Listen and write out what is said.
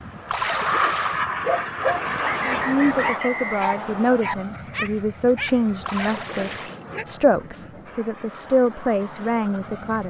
It seemed that the folk abroad would notice him, that he was so changed and restless, strokes, so that the still place rang with the clatter.